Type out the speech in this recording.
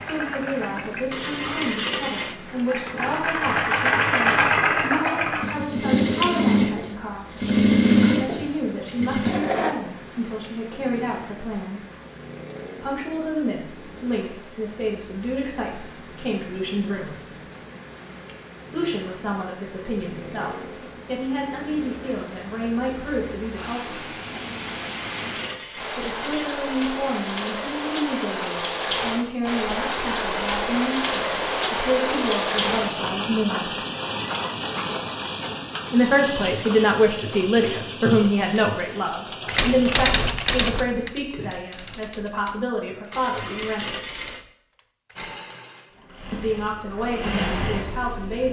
Carried out her plan. Punctual to the minute, Link, in a state of subdued excitement, came to Lucian's rooms. Lucian was somewhat of this opinion himself, yet he had an uneasy feeling that Ray might prove to be the culprit. It was clearly informed him that he was immediately and carrying a large package wrapped in newspaper, appeared to work with one side of midnight. In the first place, he did not wish to see Lydia, for whom he had no great love, and in the second, he was afraid to speak to Diana as to the possibility of her father being rescued. Being often away from his house in Bayswater,